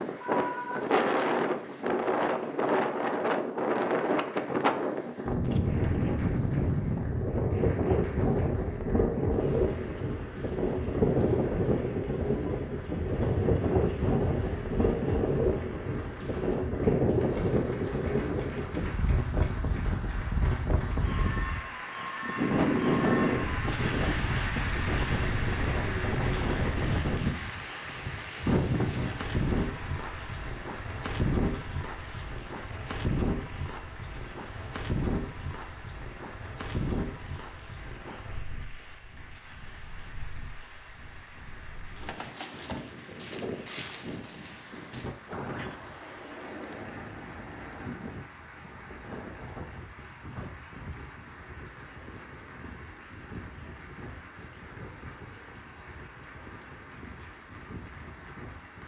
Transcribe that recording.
(no speech)